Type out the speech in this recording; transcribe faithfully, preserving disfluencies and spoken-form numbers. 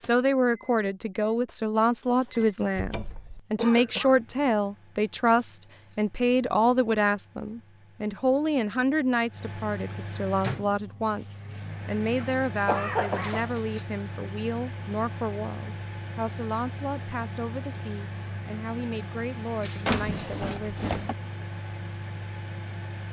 So they were accorded to go with Sir Launcelot to his lands, and to make short tale, they trussed and paid all that would ask them, and wholly an hundred knights departed with Sir Launcelot at once, and made their avows they would never leave him for weal nor for woe. How Sir Launcelot passed over the sea, and how he made great lords of the knights that were with him.